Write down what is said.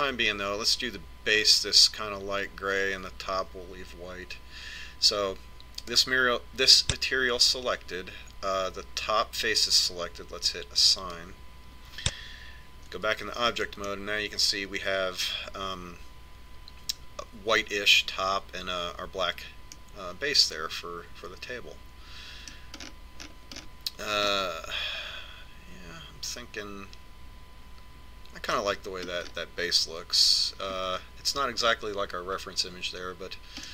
time being though, let's do the base this kind of light gray, and the top we'll leave white. So this material selected, the top face is selected. Let's hit assign. Go back into object mode, and now you can see we have a whitish top and our black base there for the table. Yeah, I'm thinking I kind of like the way that base looks. It's not exactly like our reference image there, but